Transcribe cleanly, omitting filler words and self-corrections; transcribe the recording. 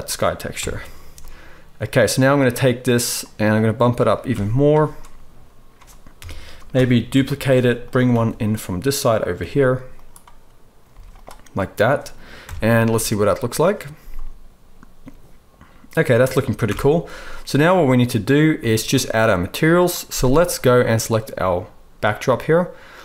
sky texture. Okay, so now I'm going to take this and I'm going to bump it up even more. Maybe duplicate it, bring one in from this side over here, like that. And let's see what that looks like. Okay, that's looking pretty cool. So now what we need to do is just add our materials. So let's go and select our backdrop here.